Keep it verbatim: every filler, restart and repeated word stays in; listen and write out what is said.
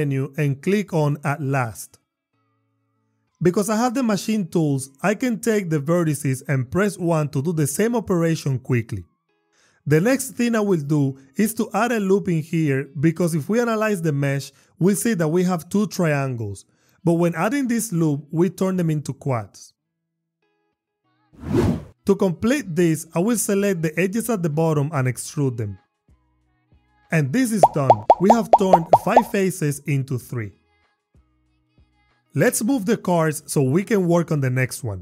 menu and click on At Last. Because I have the machine tools, I can take the vertices and press one to do the same operation quickly. The next thing I will do is to add a loop in here, because if we analyze the mesh, we see that we have two triangles, but when adding this loop, we turn them into quads. To complete this, I will select the edges at the bottom and extrude them. And this is done. We have turned five faces into three. Let's move the cards so we can work on the next one.